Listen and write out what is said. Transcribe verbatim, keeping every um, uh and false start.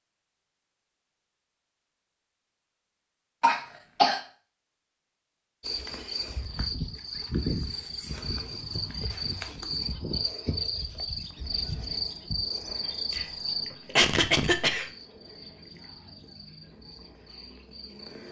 (no speech)